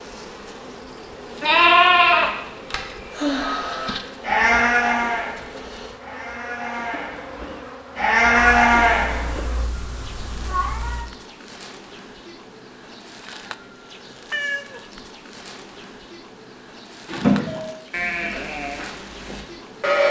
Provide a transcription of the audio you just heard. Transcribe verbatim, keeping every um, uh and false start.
(no speech)